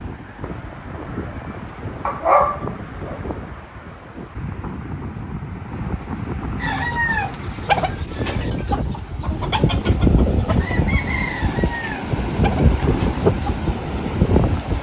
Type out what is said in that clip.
(no speech)